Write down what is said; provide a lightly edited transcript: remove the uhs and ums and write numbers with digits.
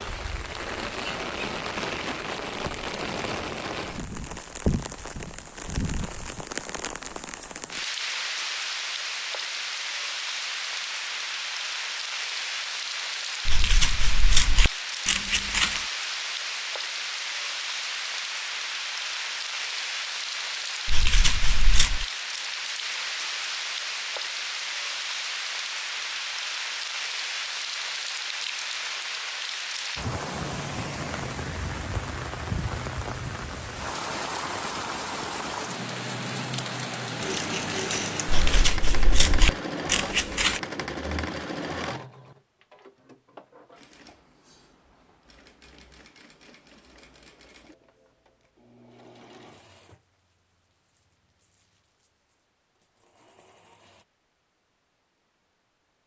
(no speech)